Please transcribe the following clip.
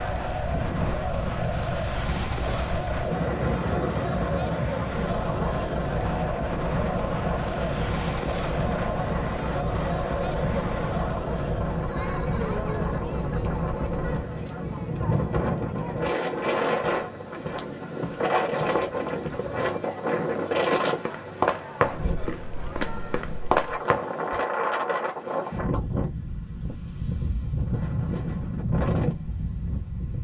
(no speech)